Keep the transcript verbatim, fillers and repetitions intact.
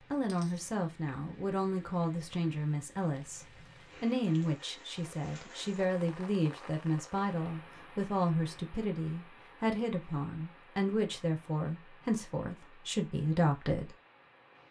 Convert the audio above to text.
Eleanor herself now would only call the stranger Miss Ellis, a name which, she said, she verily believed that Miss Bydel, with all her stupidity, had hit upon, and which, therefore, henceforth, should be adopted.